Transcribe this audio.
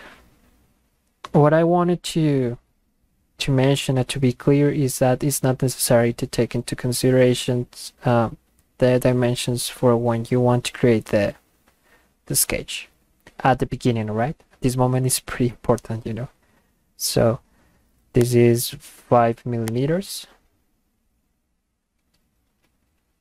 what I wanted to mention and to be clear is that it's not necessary to take into consideration the dimensions for when you want to create the sketch at the beginning, right? This moment is pretty important, you know. So this is 5 millimeters.